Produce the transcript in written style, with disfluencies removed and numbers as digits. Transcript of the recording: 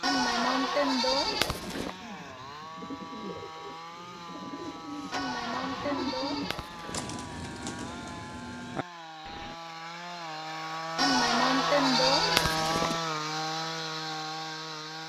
And my mountain doon. And my mountain doon.